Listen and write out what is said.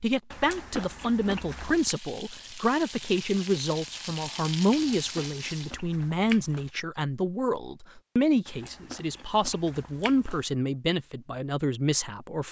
To get back to the fundamental principle, gratification results from a harmonious relation between man's nature and the world. In many cases, it is possible that one person may benefit by another's mishap or